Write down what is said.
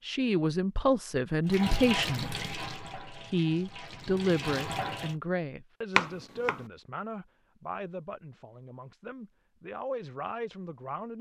She was impulsive and impatient. He, deliberate and grave. Is disturbed in this manner by the button falling amongst them. They always rise from the ground